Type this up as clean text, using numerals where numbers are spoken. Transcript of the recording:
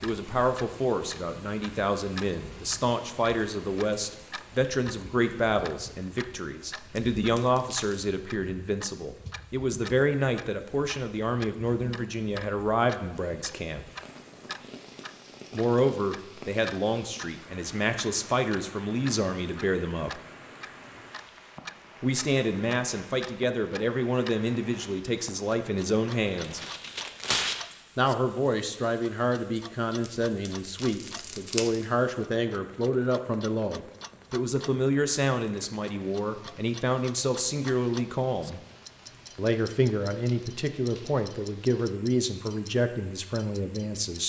It was a powerful force, about 90,000 men, the staunch fighters of the West, veterans of great battles and victories, and to the young officers it appeared invincible. It was the very night that a portion of the Army of Northern Virginia had arrived in Bragg's camp. Moreover, they had Longstreet and his matchless fighters from Lee's army to bear them up. We stand in mass and fight together, but every one of them individually takes his life in his own hands. Now her voice, striving hard to be condescending and sweet, but growing harsh with anger, floated up from below. It was a familiar sound in this mighty war, and he found himself singularly calm. Lay her finger on any particular point that would give her the reason for rejecting his friendly advances.